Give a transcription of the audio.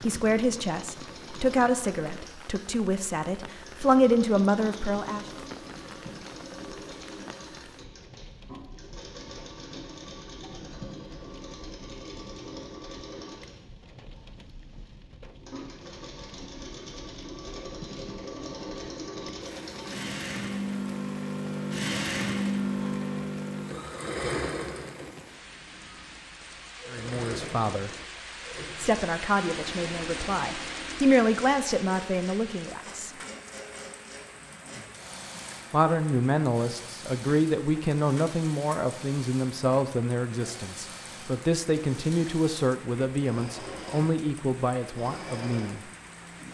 He squared his chest, took out a cigarette, took 2 whiffs at it, flung it into a mother-of-pearl ash. Moore's father. Stepan Arkadyevitch made no reply. He merely glanced at Matvey in the looking-glass. Modern noumenalists agree that we can know nothing more of things in themselves than their existence, but this they continue to assert with a vehemence only equaled by its want of meaning.